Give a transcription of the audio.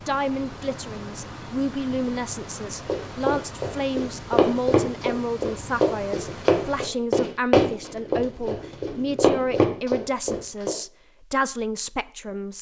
Diamond glitterings, ruby luminescences, lanced flames of molten emerald and sapphires, flashings of amethyst and opal, meteoric iridescences, dazzling spectrums.